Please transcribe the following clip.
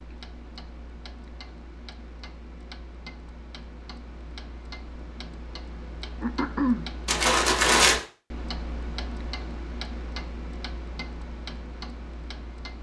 (no speech)